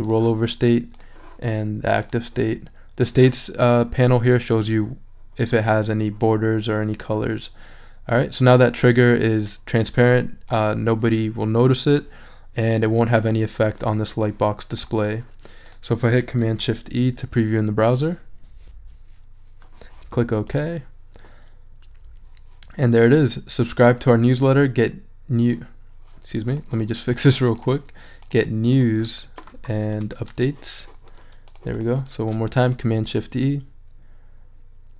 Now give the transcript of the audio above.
rollover state and the active state. The states panel here shows you if it has any borders or any colors. Alright, so now that trigger is transparent, nobody will notice it, and it won't have any effect on this lightbox display. So if I hit Command-Shift-E to preview in the browser, click OK, and there it is. Subscribe to our newsletter, get new, let me just fix this real quick, get news and updates. There we go. So one more time, Command-Shift-E,